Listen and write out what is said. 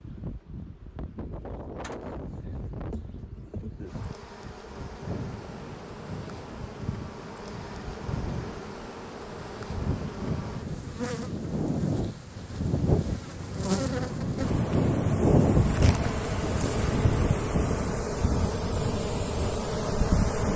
(no speech)